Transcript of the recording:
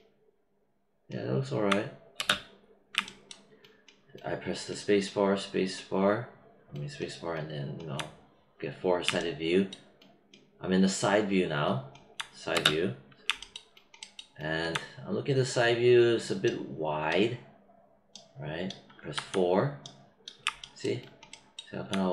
Yeah, that looks alright. I press the spacebar, and then, you know, get four-sided view. I'm in the side view now, side view. And I'm looking at the side view, it's a bit wide, right? Press 4. See? See how kind of